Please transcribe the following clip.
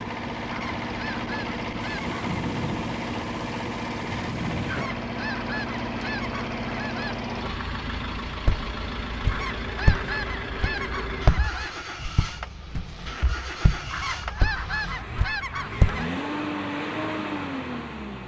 (no speech)